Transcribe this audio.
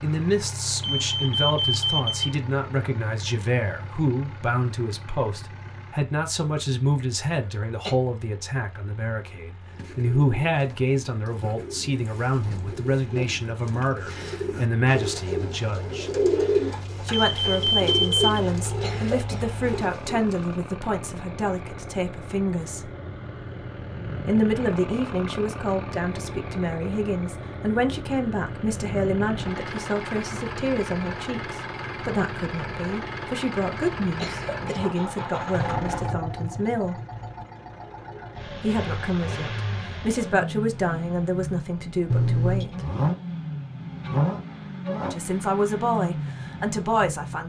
In the mists which enveloped his thoughts, he did not recognize Javert, who, bound to his post, had not so much as moved his head during the whole of the attack on the barricade, and who had gazed on the revolt seething around him with the resignation of a martyr and the majesty of a judge. She went for a plate in silence and lifted the fruit out tenderly with the points of her delicate taper fingers. In the middle of the evening she was called down to speak to Mary Higgins, and when she came back Mr. Hale imagined that he saw traces of tears on her cheeks, but that could not be, for she brought good news, that Higgins had got work at Mr. Thornton's mill. He had not come as yet. Mrs. Boucher was dying, and there was nothing to do but to wait. Since I was a boy, and to boys I fancy